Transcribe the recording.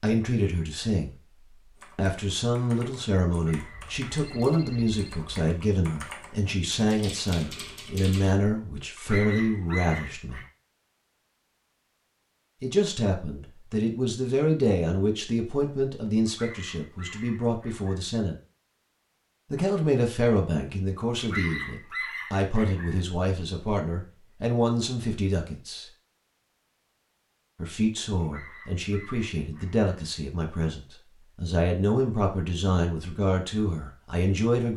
I entreated her to sing. After some little ceremony, she took one of the music books I had given her, and she sang at sight in a manner which fairly ravished me. It just happened that it was the very day on which the appointment of the inspectorship was to be brought before the Senate. The Count made a faro bank in the course of the evening. I punted with his wife as a partner, and won some 50 ducats. Her feet sore, and she appreciated the delicacy of my present. As I had no improper design with regard to her, I enjoyed her